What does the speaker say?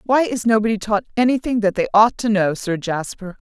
Why is nobody taught anything that they ought to know, Sir Jasper?